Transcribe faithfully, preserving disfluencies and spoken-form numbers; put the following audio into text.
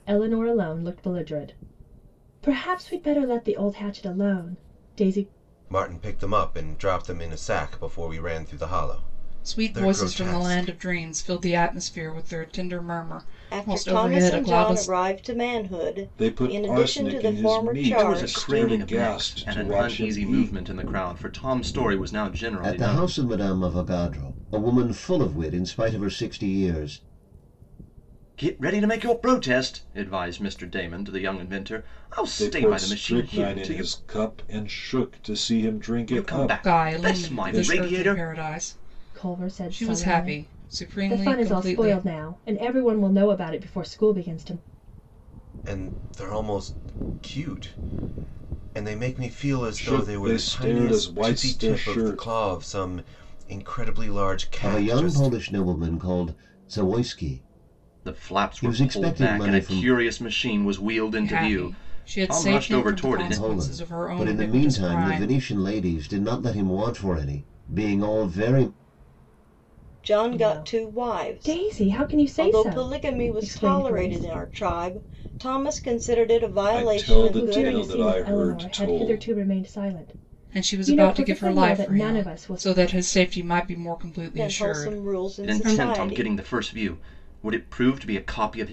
Elinor alone looked belligerent. "Perhaps we'd better let the old hatchet alone," Daisy... Martin picked them up and dropped them in a sack before we ran through the hollow. Sweet They're voices grotesque. From the land of dreams filled the atmosphere with their tender murmur. After Thomas and John arrived to manhood, they put in addition to the former charge, there was a craving aghast and an uneasy movement in the crowd, for Tom's story was now generally At the known. House of Madame Avogadro, a woman full of wit in spite of her sixty years. "Get ready to make your protest," advised Mister Damon to the young inventor. "I'll they stay by the machine here in you... his cup and shook to see him drink you it come up. Back. Guy That's my radiator. Paradise. Culver said she was happy, supremely, The fun is completely... all spoiled now, and everyone will know about it before school begins to... And they're almost cute. And they make me feel as though they were they the tiniest toothy tip of the claw of some incredibly large cat. A young just... Polish nobleman called Zawoyski. The flaps were pulled back, and a curious machine was wheeled into happy. View. She had Tom rushed over toward it. Of her own but in the meantime, crime. The Venetian ladies did not let him want for any, being all very... John got no. two wives. Daisy, how can you say Although so? Although polygamy was Explain tolerated in our tribe, Thomas considered it a violation of good tale that I heard had hitherto remained silent. And she was you about to give her life for him, so that his safety might be more completely assured. Rules in Intent society. On getting the first view. Would it prove to be a copy of